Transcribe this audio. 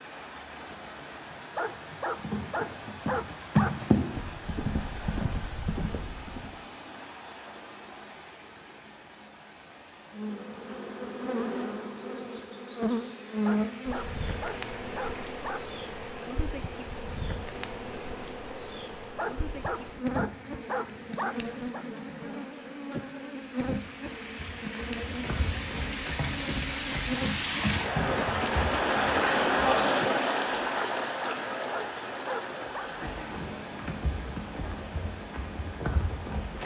(no speech)